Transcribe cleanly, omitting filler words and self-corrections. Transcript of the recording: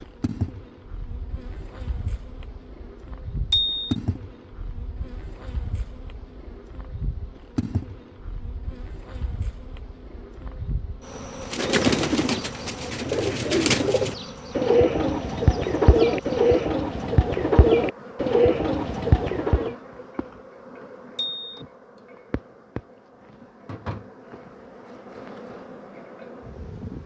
(no speech)